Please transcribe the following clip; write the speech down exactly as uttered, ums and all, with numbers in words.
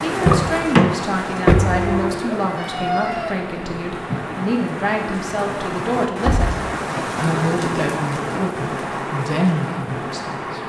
He heard strangers talking outside when those two lovers came up, Frank continued, and even dragged himself to the door to listen. I heard it open and open, and then